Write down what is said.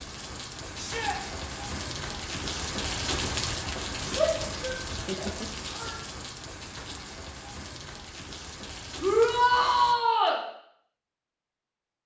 (no speech)